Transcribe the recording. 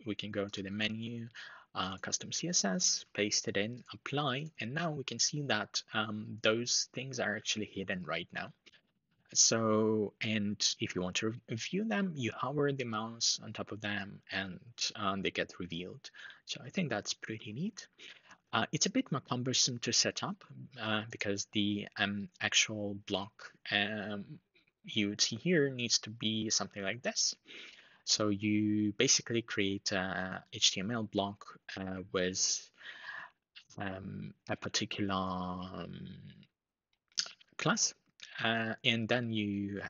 we can go to the menu, custom CSS, paste it in, apply, and now we can see that those things are actually hidden right now. So, and if you want to view them, you hover the mouse on top of them and they get revealed. So I think that's pretty neat. It's a bit more cumbersome to set up because the actual block you would see here needs to be something like this. So you basically create a HTML block with a particular class. And then you